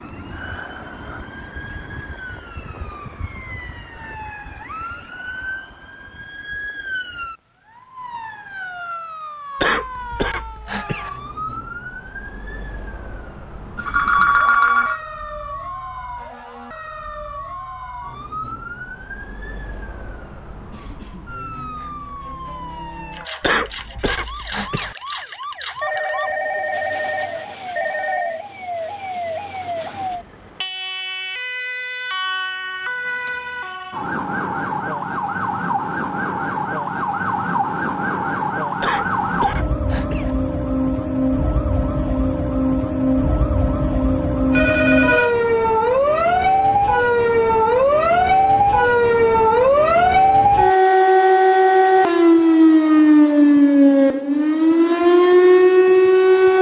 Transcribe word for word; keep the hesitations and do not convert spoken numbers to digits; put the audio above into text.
(no speech)